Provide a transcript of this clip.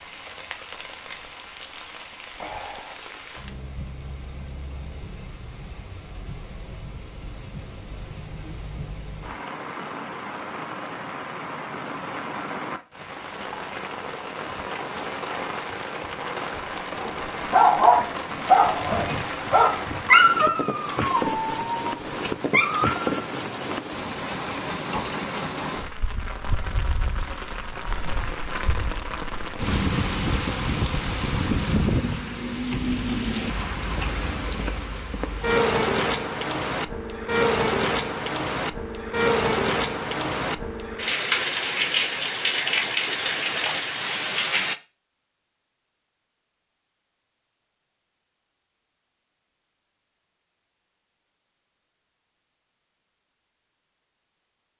(no speech)